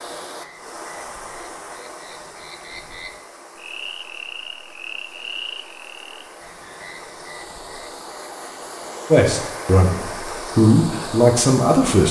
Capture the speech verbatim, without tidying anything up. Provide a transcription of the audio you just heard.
West, run. Who, like some other fish,